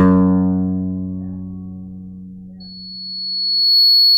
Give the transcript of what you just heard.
(no speech)